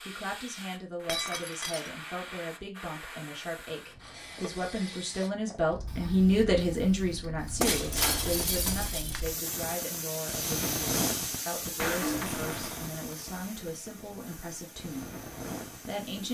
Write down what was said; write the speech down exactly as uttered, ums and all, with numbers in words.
He clapped his hand to the left side of his head and felt there a big bump and a sharp ache. His weapons were still in his belt, and he knew that his injuries were not serious, but he heard nothing save the drive and roar of the wind, felt the words of the verse, and then it was sung to a simple, impressive tune. That ancient